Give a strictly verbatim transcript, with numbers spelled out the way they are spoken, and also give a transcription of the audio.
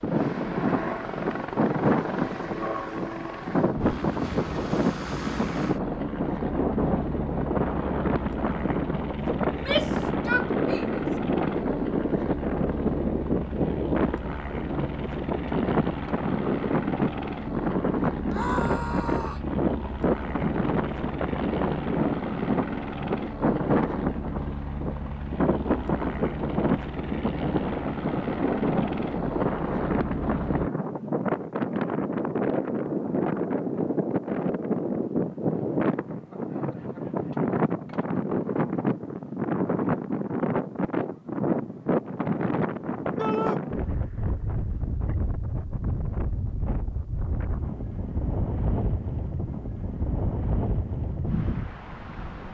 (no speech)